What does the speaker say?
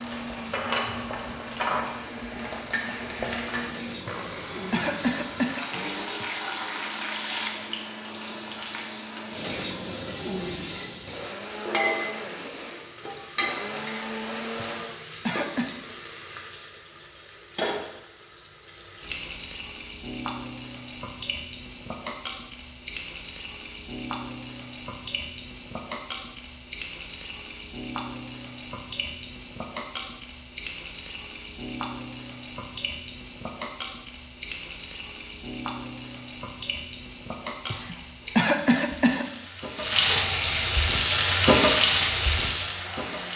(no speech)